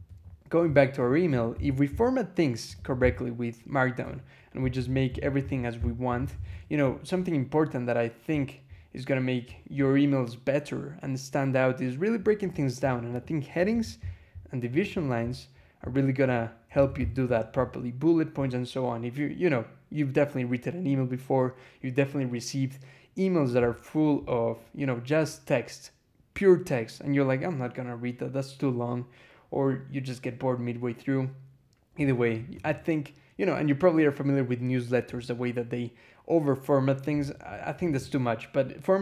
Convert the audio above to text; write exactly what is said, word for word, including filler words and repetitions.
going back to our email, if we format things correctly with Markdown and we just make everything as we want, you know, something important that I think is going to make your emails better and stand out is really breaking things down. And I think headings and division lines are really going to help you do that properly. Bullet points and so on. If you, you know, you've definitely written an email before, you've definitely received emails that are full of, you know, just text, pure text. And you're like, I'm not going to read that. That's too long. Or you just get bored midway through. Either way, I think, you know, and you probably are familiar with newsletters, the way that they over format things. I think that's too much, but format